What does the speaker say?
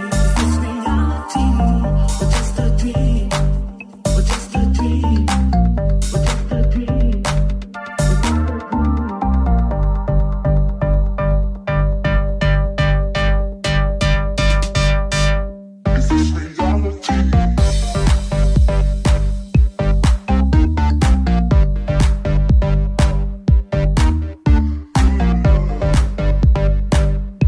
(no speech)